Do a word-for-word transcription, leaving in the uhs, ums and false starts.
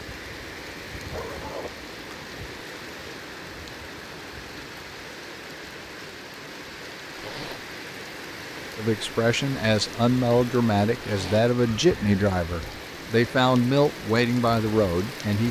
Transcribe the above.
Of expression as unmelodramatic as that of a jitney driver. They found Milt waiting by the road, and he